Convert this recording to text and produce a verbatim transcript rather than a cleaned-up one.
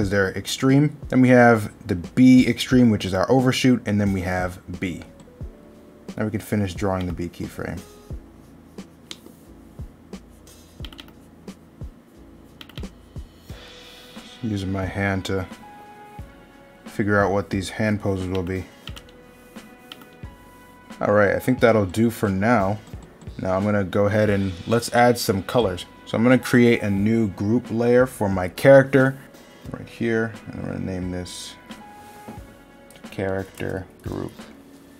is their extreme. Then we have the B extreme, which is our overshoot, and then we have B. Now we can finish drawing the B keyframe. Using my hand to figure out what these hand poses will be. Alright, I think that'll do for now. Now I'm gonna go ahead and let's add some colors. So I'm gonna create a new group layer for my character right here. And I'm gonna name this character group.